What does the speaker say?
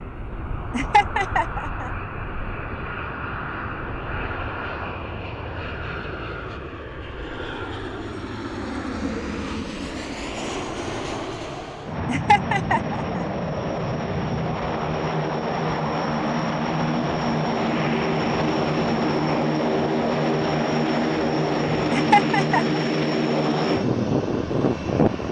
(no speech)